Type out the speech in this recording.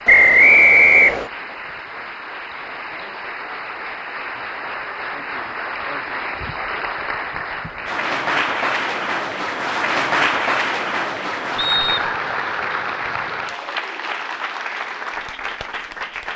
(no speech)